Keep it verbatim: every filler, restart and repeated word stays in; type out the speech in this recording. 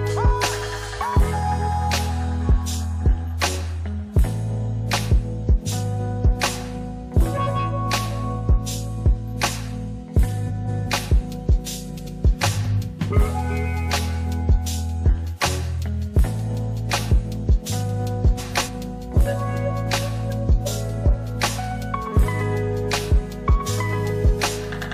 (no speech)